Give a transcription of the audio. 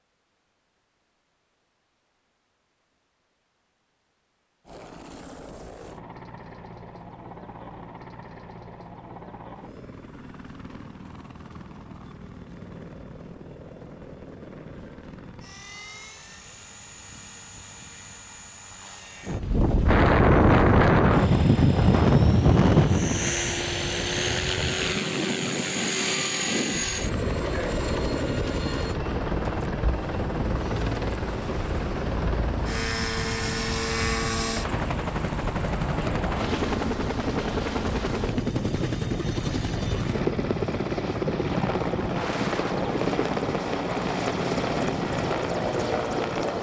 (no speech)